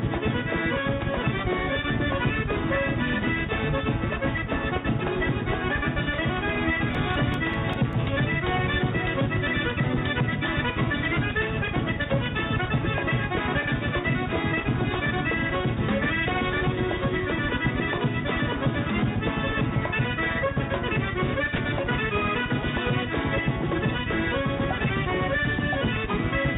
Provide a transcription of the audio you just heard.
(no speech)